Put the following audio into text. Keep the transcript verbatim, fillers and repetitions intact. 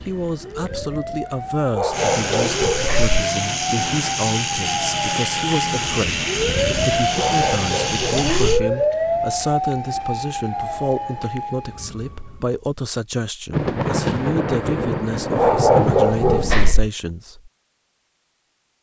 He was absolutely averse to the use of hypnotism in his own case because he was afraid that the hypnotized would gain for him a certain disposition to fall into hypnotic sleep by autosuggestion, as he knew the vividness of his imaginative sensations.